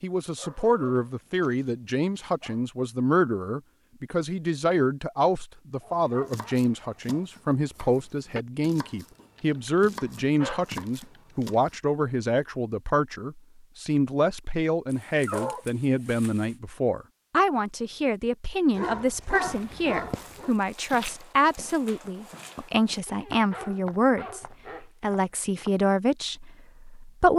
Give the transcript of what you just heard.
He was a supporter of the theory that James Hutchings was the murderer because he desired to oust the father of James Hutchings from his post as head gamekeeper. He observed that James Hutchings, who watched over his actual departure, seemed less pale and haggard than he had been the night before. I want to hear the opinion of this person here, whom I trust absolutely. How anxious I am for your words, Alexei Fyodorovich. But